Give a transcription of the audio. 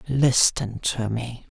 Listen to me.